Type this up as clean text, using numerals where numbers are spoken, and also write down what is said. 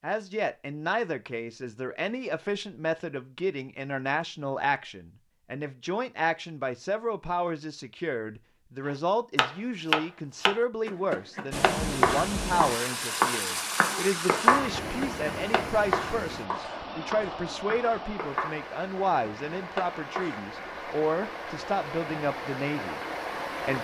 As yet, in neither case is there any efficient method of getting international action, and if joint action by several powers is secured, the result is usually considerably worse than if only one power interferes. It is the foolish peace-at-any-price persons who try to persuade our people to make unwise and improper treaties, or to stop building up the Navy. And